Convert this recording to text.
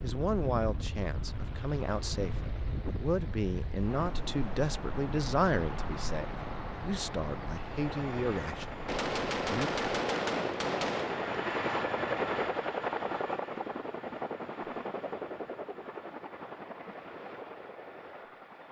His one wild chance of coming out safely would be in not too desperately desiring to be safe. You start by hating the irrational.